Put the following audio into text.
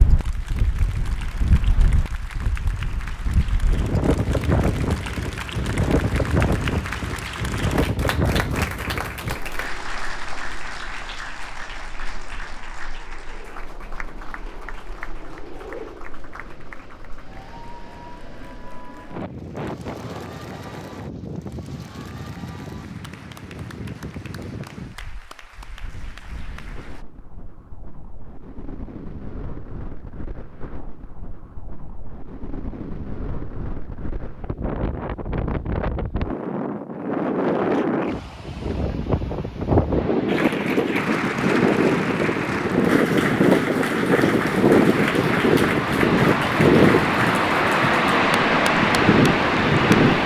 (no speech)